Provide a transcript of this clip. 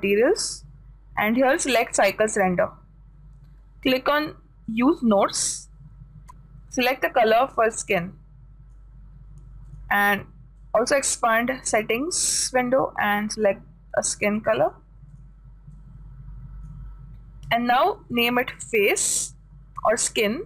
materials, and here select cycles render. Click on use nodes, select the color for skin, and also expand settings window and select a skin color, and now name it face or skin.